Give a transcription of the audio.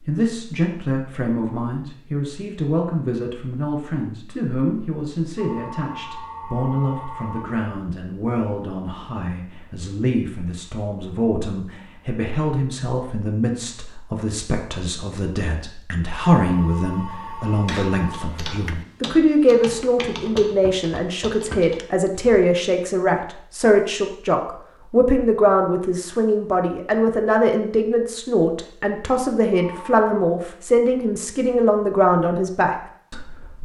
In this gentler frame of mind, he received a welcome visit from an old friend, to whom he was sincerely attached. Born aloft from the ground and whirled on high as a leaf in the storms of autumn, he beheld himself in the midst of the spectres of the dead, and hurrying with them along the length of the gloom. The kudu gave a snort of indignation and shook its head, as a terrier shakes a rat. So it shook Jock, whipping the ground with his swinging body, and with another indignant snort and toss of the head flung him off, sending him skidding along the ground on his back.